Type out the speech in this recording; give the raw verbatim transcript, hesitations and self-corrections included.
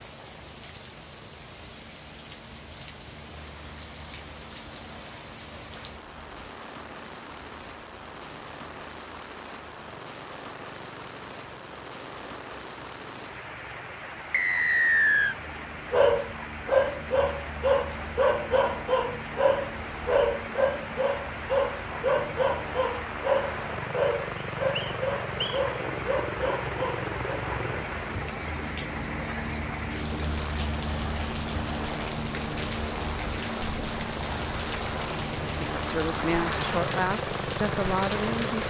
This man with a short laugh that the lottery